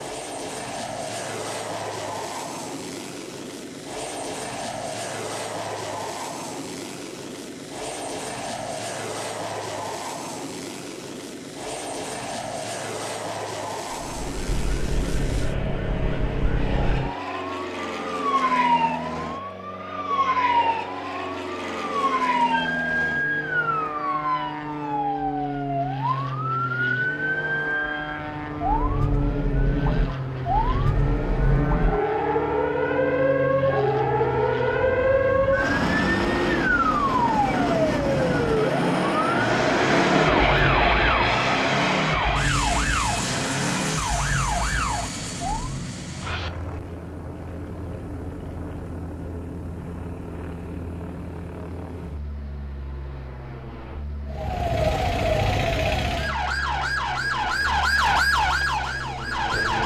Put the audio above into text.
(no speech)